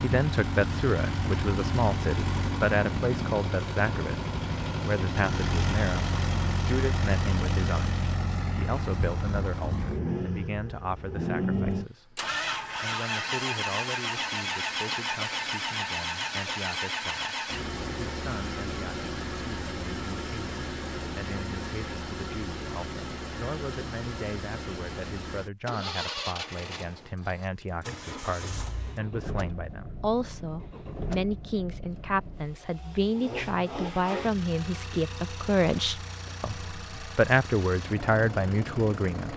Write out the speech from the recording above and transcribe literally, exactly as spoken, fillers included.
He then took Bethsura, which was a small city, but at a place called Bethzachareth, where the passage was narrow, Judas met him with his army. He also built another altar, and began to offer the sacrifices. And when the city had already received its sacred constitution again, Antiochus died. His son Antiochus succeeded him in the kingdom, and in his haste to the Jews also. Nor was it many days afterward that his brother John had a plot laid against him by Antiochus's party, and was slain by them. Also, many kings and captains had vainly tried to buy from him his gift of courage, but afterwards retired by mutual agreement.